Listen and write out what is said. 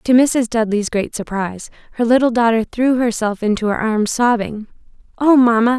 To Mrs. Dudley's great surprise, her little daughter threw herself into her arms, sobbing, "Oh, Mama,